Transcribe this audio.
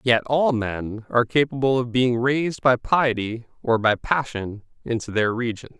Yet all men are capable of being raised by piety or by passion into their region.